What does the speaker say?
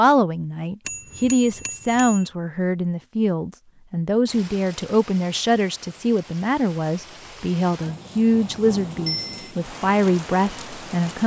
following night, hideous sounds were heard in the fields, and those who dared to open their shutters to see what the matter was beheld a huge lizard beast with fiery breath and accompanying